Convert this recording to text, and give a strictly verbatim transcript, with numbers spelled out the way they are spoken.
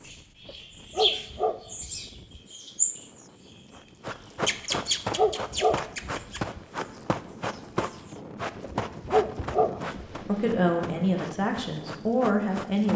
Or could own any of its actions, or have any